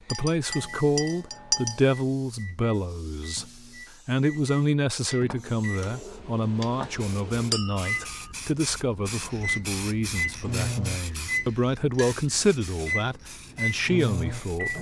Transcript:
The place was called the Devil's Bellows, and it was only necessary to come there on a March or November night to discover the forcible reasons for that name. Bright had well considered all that, and she only thought